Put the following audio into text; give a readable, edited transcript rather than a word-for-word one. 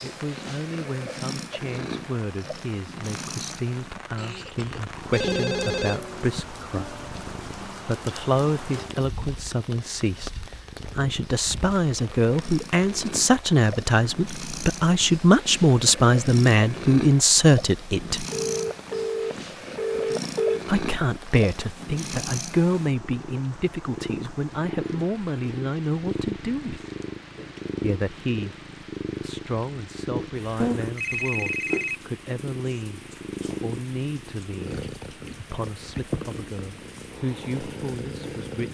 It was only when some chance word of his made Christina to ask him a question about Briskcroft, that the flow of his eloquence suddenly ceased. "I should despise a girl who answered such an advertisement, but I should much more despise the man who inserted it. I can't bear to think that a girl may be in difficulties when I have more money than I know what to do with." Yeah, that he, the strong and self-reliant man of the world, could ever lean, or need to lean, upon a slip of a girl, whose youthfulness was rich